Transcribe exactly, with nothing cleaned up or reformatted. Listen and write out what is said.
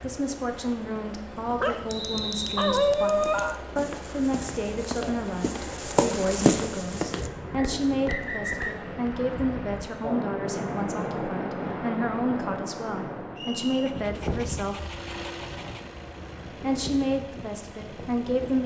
This misfortune ruined all the old woman's dreams of quiet. But the next day the children arrived, three boys and two girls, and she made the best of it, and gave them the beds her own daughters had once occupied, and her own cot as well. And she made a bed for herself, and she made the best of it, and gave them